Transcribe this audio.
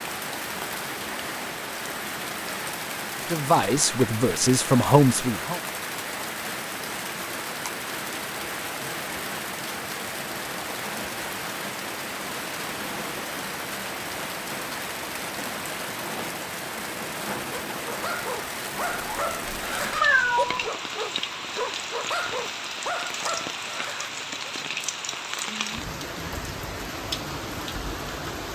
Device with verses from Home Sweet Home.